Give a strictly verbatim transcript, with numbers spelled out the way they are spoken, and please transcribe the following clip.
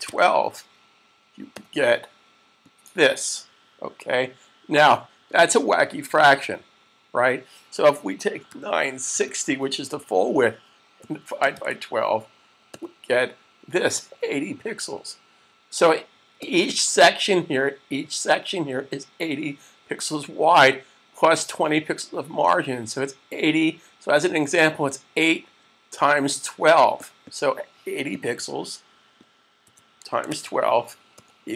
twelve, you get this, okay? Now, that's a wacky fraction, right? So if we take nine sixty, which is the full width, and divide by twelve, we get this, eighty pixels. So each section here, each section here is eighty pixels wide plus twenty pixels of margin. So it's eighty. So as an example, it's eight times twelve. So eighty pixels times twelve